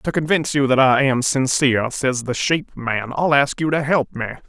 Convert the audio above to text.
To convince you that I am sincere, says the sheep man, I'll ask you to help me.